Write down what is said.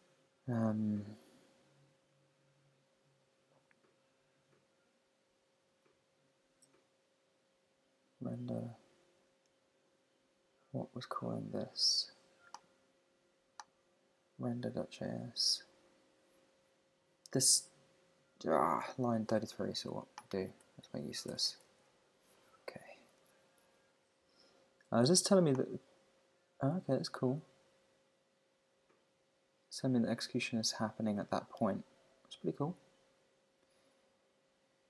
Render, what was calling this? Render.js. This line 33, so what we do, let's make use of this. Okay. Is this telling me that, okay, that's cool. It's telling me that execution is happening at that point. That's pretty cool.